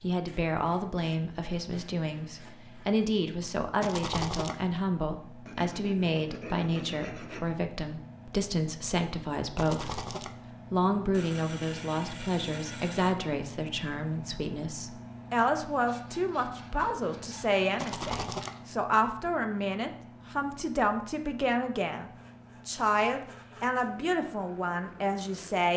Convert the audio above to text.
He had to bear all the blame of his misdoings, and indeed was so utterly gentle and humble as to be made by nature for a victim. Distance sanctifies both. Long brooding over those lost pleasures exaggerates their charm and sweetness. Alice was too much puzzled to say anything, so after a minute, Humpty Dumpty began again. "Child, and a beautiful one, as you say,